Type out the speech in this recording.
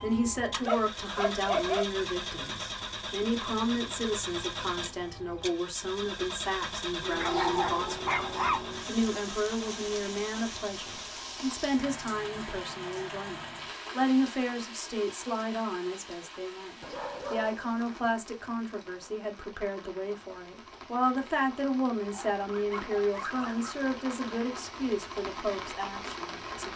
Then he set to work to hunt out meaner victims. Many prominent citizens of Constantinople were sewn up in sacks in the ground in the Bosphorus. The new emperor was a mere man of pleasure, and spent his time in personal enjoyment, letting affairs of state slide on as best they might. The iconoclastic controversy had prepared the way for it, while the fact that a woman sat on the imperial throne served as a good excuse for the Pope's action.